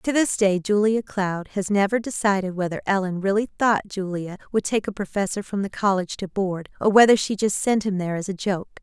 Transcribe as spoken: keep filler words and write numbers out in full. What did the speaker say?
To this day, Julia Cloud has never decided whether Ellen really thought Julia would take a professor from the college to board, or whether she just sent him there as a joke.